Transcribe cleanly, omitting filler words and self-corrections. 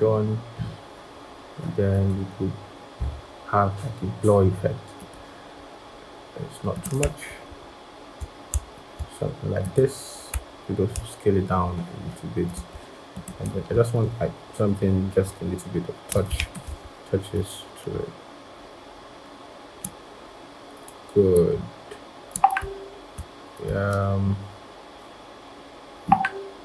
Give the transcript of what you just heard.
done, and then we could have like a blur effect. It's not too much, something like this. You just scale it down a little bit, and then I just want like something, just a little bit of touches to it. Good.